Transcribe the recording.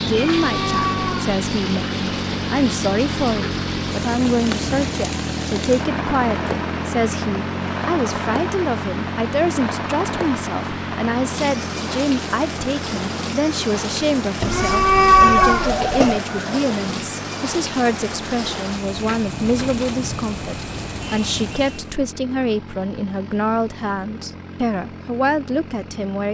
Game night time, says Mila. I'm sorry for you, but I'm going to search it, so take it quietly, says he. I was frightened of him. I daresn't trust myself, and I said to Jim I'd take him. Then she was ashamed of herself and rejected the image with vehemence. Mrs. Hurd's expression was one of miserable discomfort, and she kept twisting her apron in her gnarled hands. Terror, her wild look at him where